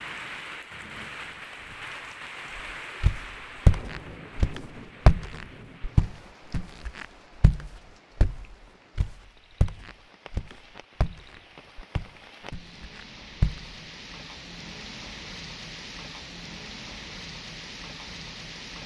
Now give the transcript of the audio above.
(no speech)